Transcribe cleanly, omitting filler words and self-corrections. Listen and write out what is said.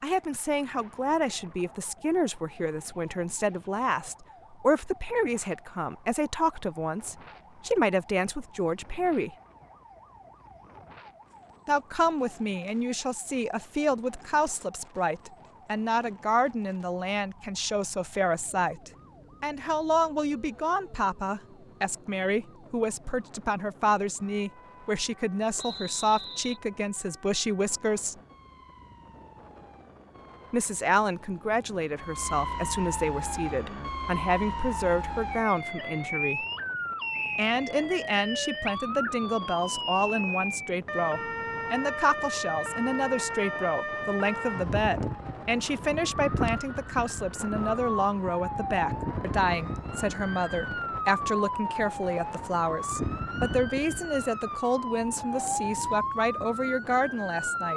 I have been saying how glad I should be if the Skinners were here this winter instead of last, or if the Perrys had come, as I talked of once. She might have danced with George Perry. Now come with me, and you shall see a field with cowslips bright, and not a garden in the land can show so fair a sight. And how long will you be gone, Papa? Asked Mary, who was perched upon her father's knee, where she could nestle her soft cheek against his bushy whiskers. Mrs. Allen congratulated herself as soon as they were seated on having preserved her gown from injury. And in the end she planted the dingle bells all in one straight row, and the cockle shells in another straight row, the length of the bed. And she finished by planting the cowslips in another long row at the back. "They're dying," said her mother, after looking carefully at the flowers. "But the reason is that the cold winds from the sea swept right over your garden last night.